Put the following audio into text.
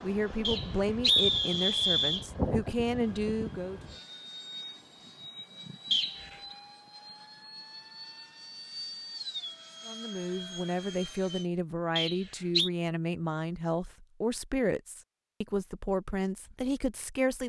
We hear people blaming it in their servants, who can and do go. On the move whenever they feel the need of variety to reanimate mind, health, or spirits. Weak was the poor prince that he could scarcely